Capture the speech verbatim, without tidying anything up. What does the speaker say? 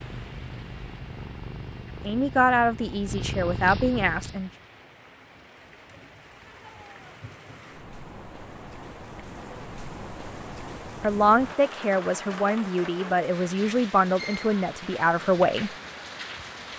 Amy got out of the easy chair without being asked and her long, thick hair was her one beauty, but it was usually bundled into a net to be out of her way.